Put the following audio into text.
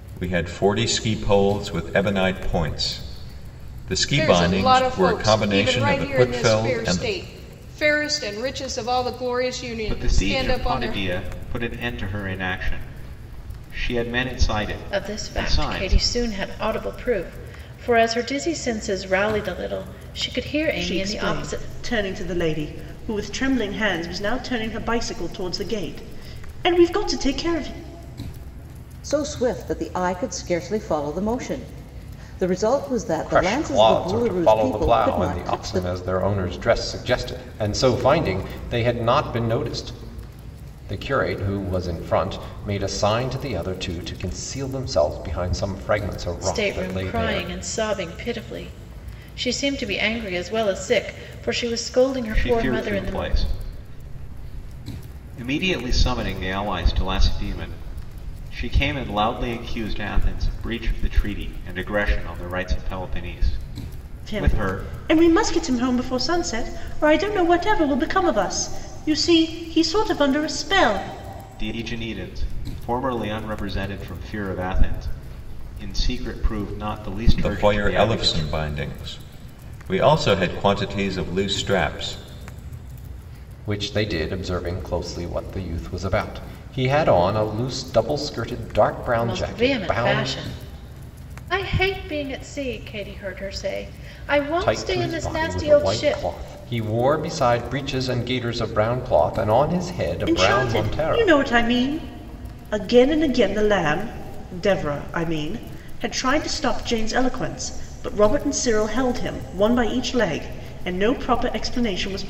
We had 40 ski poles with ebonite points. The ski bindings were a combination of the quick-filled and the fairest and richest of all the glorious Union. But the siege of Pontedilla put an end to her inaction. She had men inside it. Of this fact, Katie soon had audible proof, for as her dizzy senses rallied a little, she could hear Amy in the opposite, turning to the lady, who with trembling hands was now turning her bicycle towards the gate. And we've got to take care of him. So swift that the eye could scarcely follow the motion. The result was that the lances of the Boolaroo's people could not and the oxen as their owner's dress suggested, and so finding they had not been noticed. The curate, who was in front, made a sign to the other two to conceal themselves behind some fragments of rock that lay there. Crying and sobbing pitifully. She seemed to be angry as well as sick, for she was scolding her poor mother in the place. Immediately summoning the allies to Lacedaemon, she came and loudly accused Athens of breach of the treaty and aggression on the rights of Peloponnese. With her, and we must get him home before sunset, or I don't know whatever will become of us. You see, he's sort of under a spell. The Aeginetans, formerly unrepresented from fear of Athens, in secret proved not the least urgent. The Foyer Ellefson bindings. We also had quantities of loose straps, which they did, observing closely what the youth was about. He had on a loose, double-skirted, dark brown jacket, bound fashion. I hate being at sea, Katie heard her say. I won't stay in this nasty old ship. Cloth. He wore beside breeches and gaiters of brown cloth, and on his head a brown montero. You know what I mean. Again and again the Lamb, Devra, I mean, had tried to stop Jane's eloquence, but Robert and Cyril held him, one by each leg, and no proper explanation was